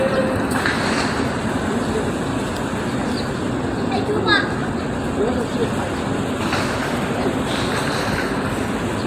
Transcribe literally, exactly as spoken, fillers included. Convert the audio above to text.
(no speech)